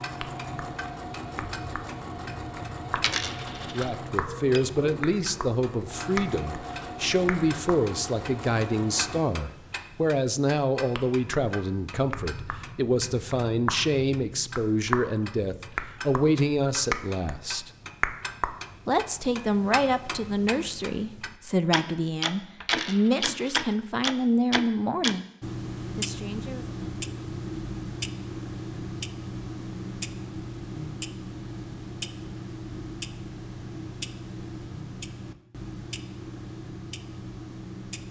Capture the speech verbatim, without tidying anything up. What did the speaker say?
Racked with fears, but at least the hope of freedom shone before us like a guiding star. Whereas now, although we traveled in comfort, it was to find shame, exposure, and death awaiting us at last. "Let's take them right up to the nursery," said Raggedy Ann. "Mistress can find them there in the morning." The stranger